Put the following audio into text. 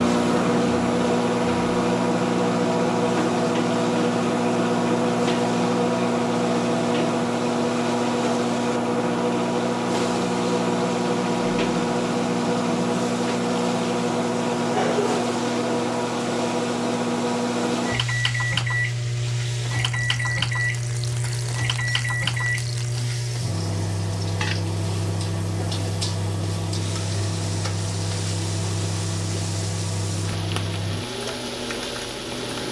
(no speech)